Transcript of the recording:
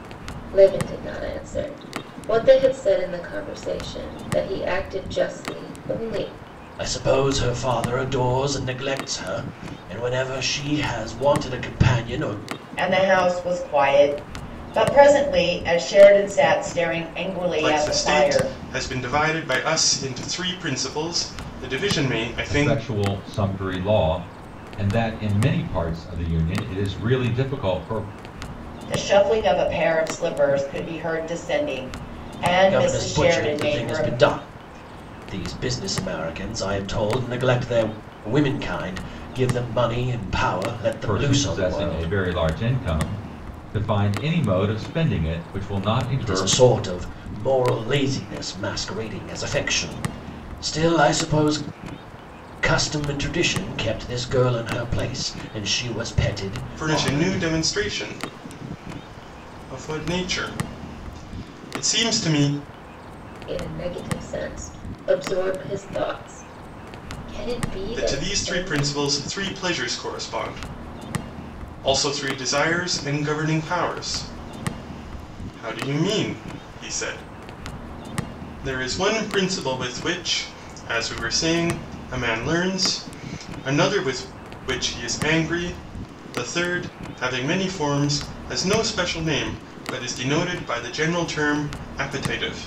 Levin did not answer. What they had said in the conversation, that he acted justly, only... I suppose her father adores and neglects her, and whenever she has wanted a companion or... And the house was quiet. But presently, as Sheridan sat staring angrily at the fire... state has been divided by us into 3 principles. The division may, I think... Sexual sumptuary law, and that in many parts of the Union it is really difficult for... The shuffling of a pair of slippers could be heard descending, and Mrs. Sheridan made her... has been done. These business Americans, I am told, neglect their womenkind, give them money and power, let them loose on the world. Possessing a very large income, to find any mode of spending it which will not incur... It is a sort of moral laziness masquerading as affection. Still, I suppose custom and tradition kept this girl in her place, and she was petted. Furnish a new demonstration. Of what nature? It seems to me... In a negative sense, absorb his thoughts. Can it be that to these 3 principles 3 pleasures correspond? Also 3 desires and governing powers. How do you mean? He said. There is one principle with which, as we were saying, a man learns, another with which he is angry, the third, having many forms, has no special name, but is denoted by the general term appetitive.